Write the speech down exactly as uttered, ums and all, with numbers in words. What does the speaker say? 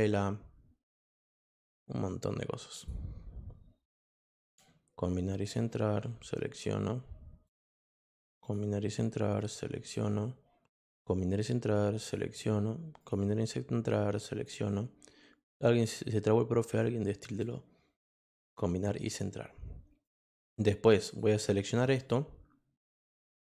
un montón de cosas. Combinar y centrar, selecciono. Combinar y centrar, selecciono. Combinar y centrar, selecciono. Combinar y centrar, selecciono. Alguien se trabó el profe, alguien destíldelo. Combinar y centrar. Después voy a seleccionar esto.